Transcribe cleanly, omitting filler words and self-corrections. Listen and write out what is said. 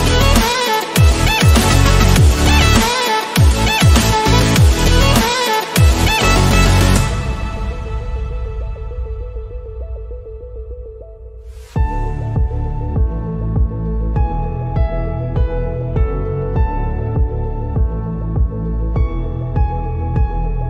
(no speech)